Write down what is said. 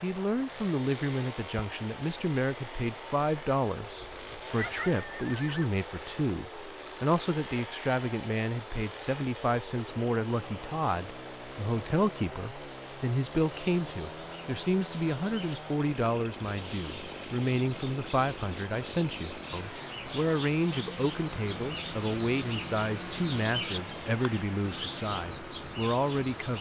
He had learned from the liveryman at the junction that Mr. Merrick had paid $5 for a trip that was usually made for 2, and also that the extravagant man had paid 75 cents more to Lucky Todd, the hotel keeper, than his bill came to. There seems to be $140 my due, remaining from the $500 I sent you. Where a range of oaken tables, of a weight and size too massive ever to be moved aside, were already covered